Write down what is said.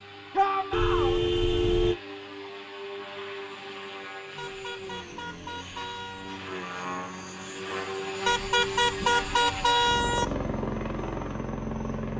Come on!